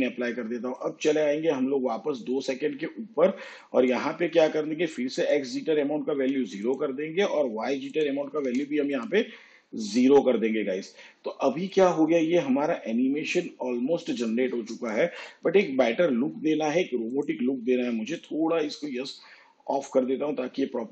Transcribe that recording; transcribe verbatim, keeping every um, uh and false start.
Apply कर देता हूं। अब चले आएंगे हम लोग वापस दो सेकंड के ऊपर और यहाँ पे क्या कर देंगे, फिर से एक्स जिटर अमाउंट का वैल्यू जीरो कर देंगे और वाई जिटर अमाउंट का वैल्यू भी हम यहाँ पे जीरो कर देंगे गाइस। तो अभी क्या हो गया, ये हमारा एनिमेशन ऑलमोस्ट जनरेट हो चुका है, बट एक बेटर लुक देना है, एक रोबोटिक लुक देना है मुझे। थोड़ा इसको यस ऑफ कर देता हूं ताकि ये प्रॉपर